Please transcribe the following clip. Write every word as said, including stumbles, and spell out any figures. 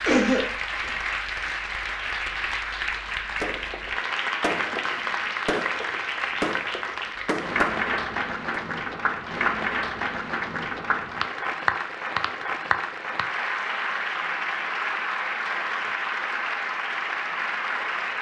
(no speech)